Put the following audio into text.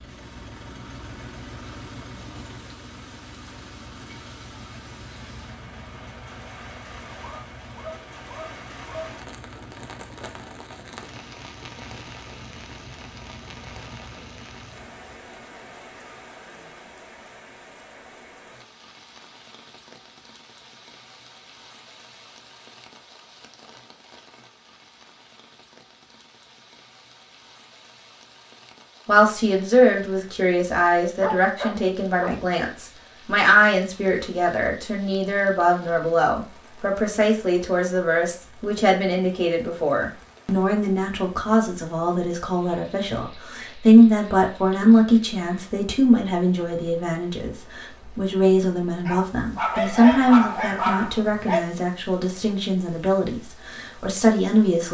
Whilst he observed with curious eyes the direction taken by my glance, my eye and spirit together turned neither above nor below, but precisely towards the verse which had been indicated before. Ignoring the natural causes of all that is called artificial, thinking that but for an unlucky chance they too might have enjoyed the advantages which raise other men above them, they sometimes affect not to recognize actual distinctions and abilities, or study enviously